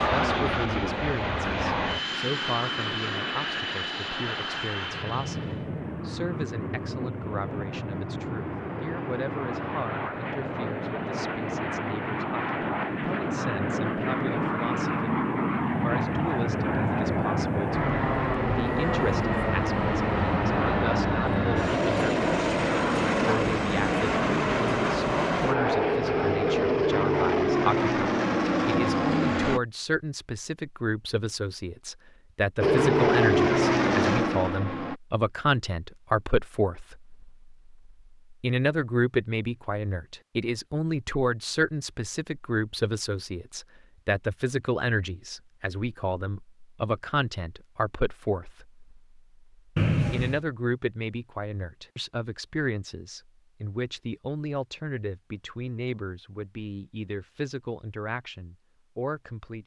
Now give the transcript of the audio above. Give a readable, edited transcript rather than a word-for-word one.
successful these experiences, so far from being an obstacle to the pure experience philosophy, serve as an excellent corroboration of its truth. Here, whatever is hard interferes with the space its neighbors occupy. Common sense and popular philosophy are as dualistic as it is possible to be. The interesting aspects of these are thus not wholly indeterminate. Further, the act of the small corners of physical nature which our bodies occupy. It is only toward certain specific groups of associates that the physical energies, as we call them, of a content are put forth. In another group it may be quite inert. It is only toward certain specific groups of associates that the physical energies, as we call them, of a content are put forth. In another group it may be quite inert. Of experiences in which the only alternative between neighbors would be either physical interaction or complete